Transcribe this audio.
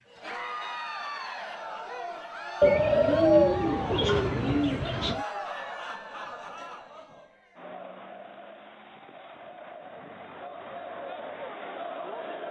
(no speech)